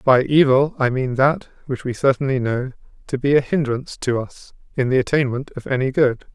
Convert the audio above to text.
By evil I mean that which we certainly know to be a hindrance to us in the attainment of any good.